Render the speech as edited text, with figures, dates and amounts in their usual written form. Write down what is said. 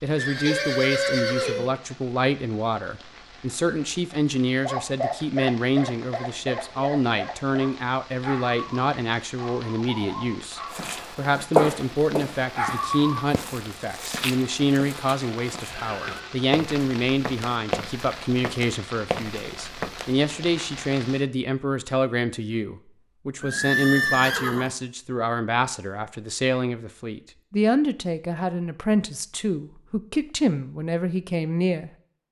It has reduced the waste and the use of electrical light and water, and certain chief engineers are said to keep men ranging over the ships all night, turning out every light not in actual and immediate use. Perhaps the most important effect is the keen hunt for defects in the machinery causing waste of power. The Yankton remained behind to keep up communication for a few days, and yesterday she transmitted the Emperor's telegram to you, which was sent in reply to your message through our ambassador after the sailing of the fleet. The Undertaker had an apprentice, too, who kicked him whenever he came near.